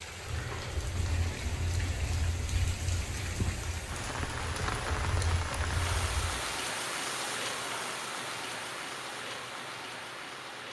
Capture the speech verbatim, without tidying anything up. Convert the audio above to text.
(no speech)